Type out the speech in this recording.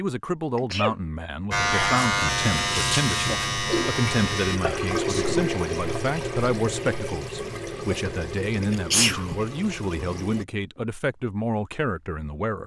He was a crippled old mountain man with a profound contempt for timber, a contempt that in my case was accentuated by the fact that I wore spectacles, which at that day and in that region were usually held to indicate a defective moral character in the wearer.